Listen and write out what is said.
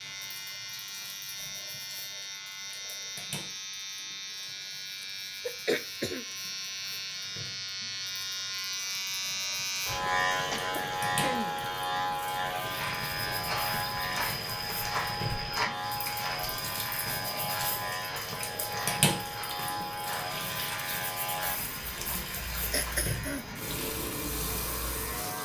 (no speech)